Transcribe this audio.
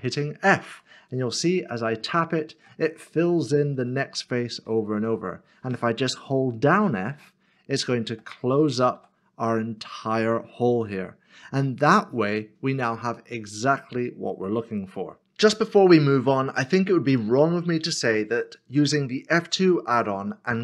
hitting F. And you'll see as I tap it, it fills in the next face over and over. And if I just hold down F, it's going to close up our entire hole here. And that way, we now have exactly what we're looking for. Just before we move on, I think it would be wrong of me to say that using the F2 add-on and